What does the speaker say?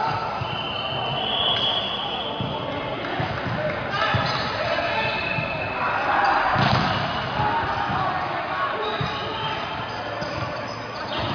(no speech)